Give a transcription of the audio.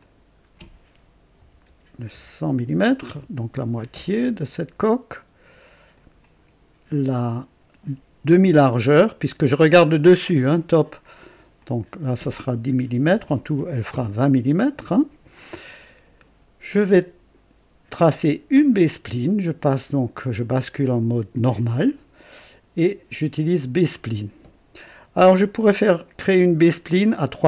de 100 mm, donc la moitié de cette coque, la demi-largeur, puisque je regarde dessus, hein, top, donc là ça sera 10 mm, en tout elle fera 20 mm, hein. Je vais tracer une B-spline, je bascule en mode normal, et j'utilise B-spline. Alors je pourrais créer une B-spline à 3